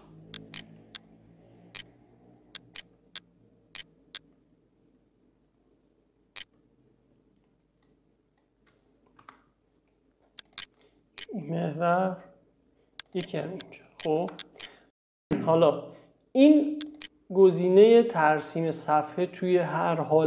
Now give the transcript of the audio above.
محور یکی هم اینجا. خب حالا این گزینه ترسیم صفحه توی هر حال